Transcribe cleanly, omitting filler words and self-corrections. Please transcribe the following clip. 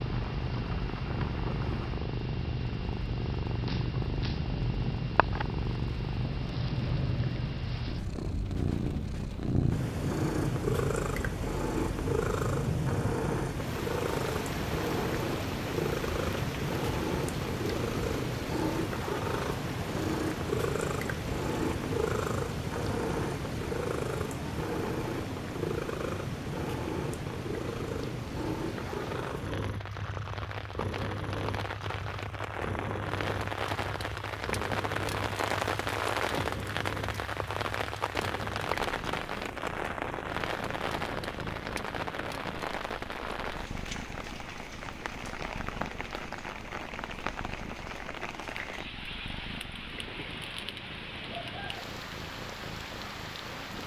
(no speech)